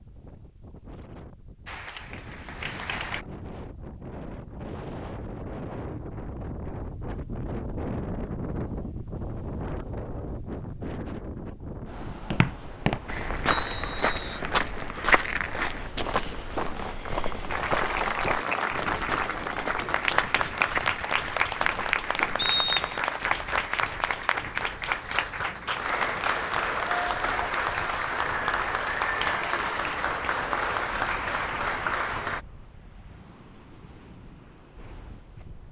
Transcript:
(no speech)